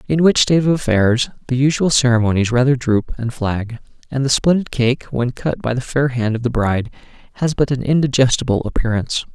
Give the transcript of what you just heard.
In which state of affairs, the usual ceremonies rather droop and flag, and the splendid cake, when cut by the fair hand of the bride, has but an indigestible appearance.